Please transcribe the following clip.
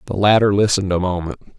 The latter listened a moment.